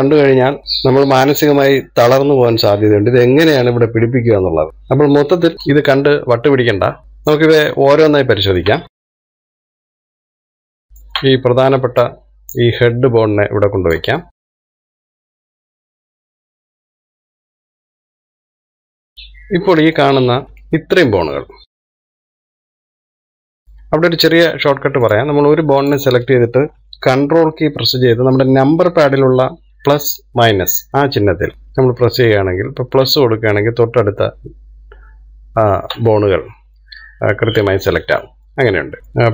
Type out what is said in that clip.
കണ്ടു കഴിഞ്ഞാൽ നമ്മൾ മാനസികമായി തളർന്നു പോകാൻ സാധ്യതയുണ്ട്. ഇത് എങ്ങനെയാണ് ഇവിടെ പിടിപ്പിക്കുക എന്നുള്ളത്. അപ്പോൾ മൊത്തത്തിൽ ഇത് കണ്ട് വട്ടുപിടിക്കണ്ട. നമുക്കിത് ഓരോന്നായി പരിശോധിക്കാം. ഈ പ്രധാനപ്പെട്ട ഈ ഹെഡ് ബോണിനെ ഇവിടെ കൊണ്ടുവയ്ക്കാം. ഇപ്പോൾ ഈ കാണുന്ന ഇത്രയും ബോണുകൾ, അവിടെ ഒരു ചെറിയ ഷോർട്ട് കട്ട് പറയാം. നമ്മൾ ഒരു ബോണിനെ സെലക്ട് ചെയ്തിട്ട് കൺട്രോൾ കീ പ്രസ് ചെയ്ത് നമ്മുടെ നമ്പർ പാഡിലുള്ള പ്ലസ് മൈനസ് ആ ചിഹ്നത്തിൽ നമ്മൾ പ്രസ് ചെയ്യുകയാണെങ്കിൽ, ഇപ്പോൾ പ്ലസ് കൊടുക്കുകയാണെങ്കിൽ തൊട്ടടുത്ത ബോണുകൾ കൃത്യമായി സെലക്ട് ആകും. അങ്ങനെയുണ്ട്.